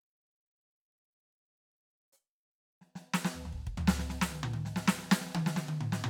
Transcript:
(no speech)